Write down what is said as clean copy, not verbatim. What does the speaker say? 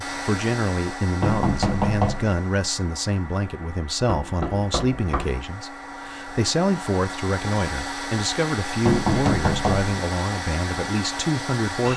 For generally, in the mountains, a man's gun rests in the same blanket with himself on all sleeping occasions. They sallied forth to reconnoiter, and discovered a few warriors driving along a band of at least 200 horsemen.